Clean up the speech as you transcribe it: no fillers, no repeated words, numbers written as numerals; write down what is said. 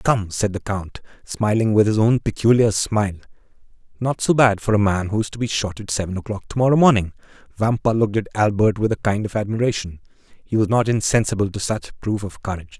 "Come," said the Count, smiling with his own peculiar smile. "Not so bad for a man who's to be shot at 7 o'clock tomorrow morning." Vampa looked at Albert with a kind of admiration. He was not insensible to such proof of courage.